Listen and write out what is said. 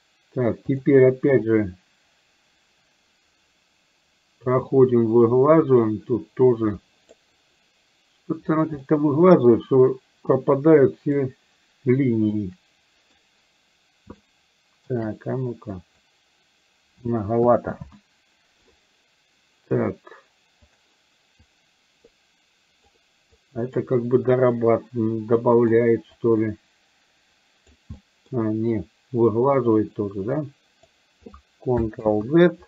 Так, теперь опять же проходим выглаживаем. Тут тоже как-то выглаживаю, что пропадают все линии. Так, а ну-ка. Многовато. Так. Это как бы добавляет, что ли. А, нет. Выглаживает тоже, да? Ctrl-Z.